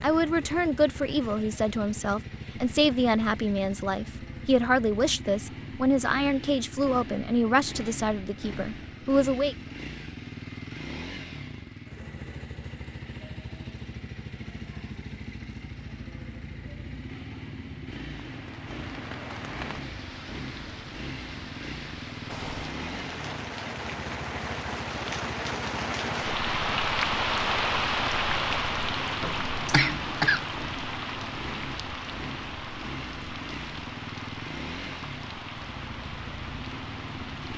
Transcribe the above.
"I would return good for evil," he said to himself, "and save the unhappy man's life." He had hardly wished this, when his iron cage flew open, and he rushed to the side of the keeper, who was awake.